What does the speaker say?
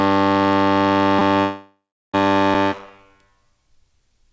(no speech)